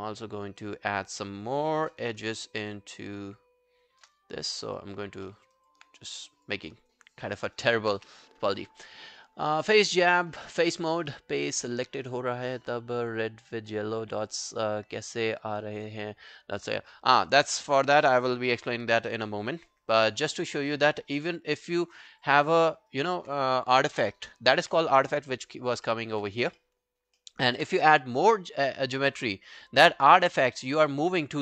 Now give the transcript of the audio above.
also going to add some more edges into this, so I'm going to just making kind of a terrible quality. Face jab face mode पे selected हो रहा है, तब read with yellow dots कैसे आ रहे हैं? That's for that I will be explaining that in a moment, but just to show you that even if you have a artifact that is called artifact which was coming over here, and if you add more geometry, that artifacts you are moving to